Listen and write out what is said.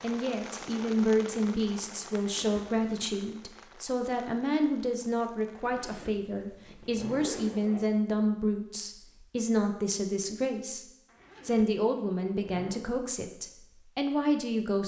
And yet even birds and beasts will show gratitude, so that a man who does not requite a favor is worse even than dumb brutes. Is not this a disgrace?" Then the old woman began to coax it. "And why do you go